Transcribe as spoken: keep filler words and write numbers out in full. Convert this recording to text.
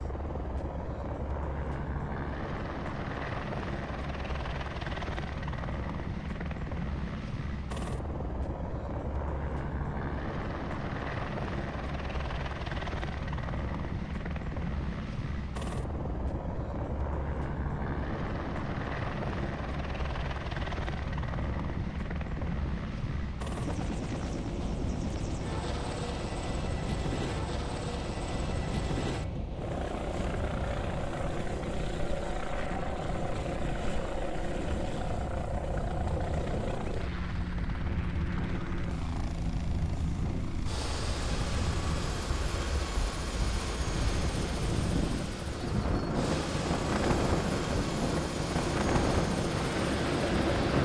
(no speech)